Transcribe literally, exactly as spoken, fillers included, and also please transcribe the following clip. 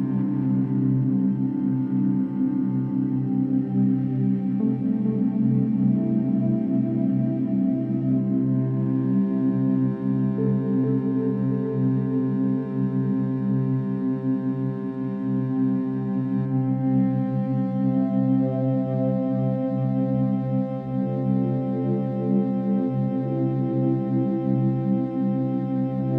(no speech)